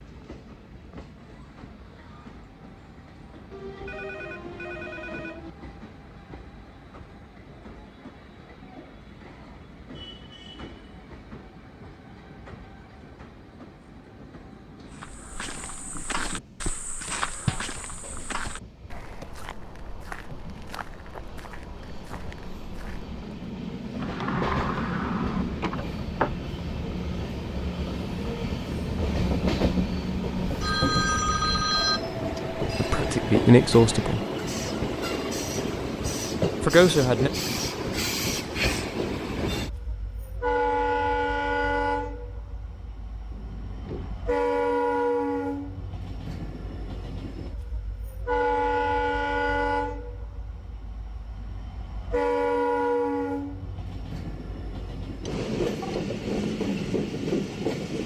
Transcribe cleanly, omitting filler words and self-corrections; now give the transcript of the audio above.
Inexhaustible. Fregoso had